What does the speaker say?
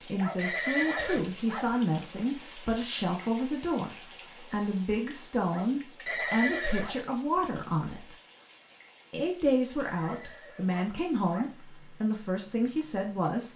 In this room, too, he saw nothing but a shelf over the door, and a big stone and a pitcher of water on it. 8 days were out. The man came home, and the first thing he said was,